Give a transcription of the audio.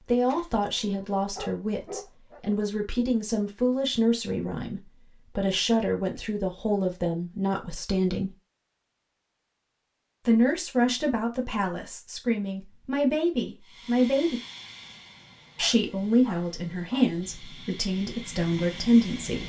They all thought she had lost her wits and was repeating some foolish nursery rhyme, but a shudder went through the whole of them, notwithstanding. The nurse rushed about the palace, screaming, "My baby! My baby!" She only held in her hands retained its downward tendency.